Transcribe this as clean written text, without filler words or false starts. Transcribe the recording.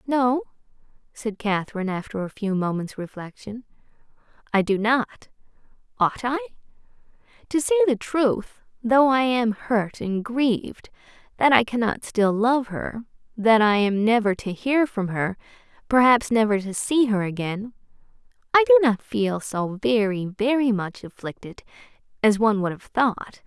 "No," said Catherine after a few moments' reflection. "I do not. Ought I? To say the truth, though I am hurt and grieved that I cannot still love her, that I am never to hear from her, perhaps never to see her again, I do not feel so very, very much afflicted as one would have thought.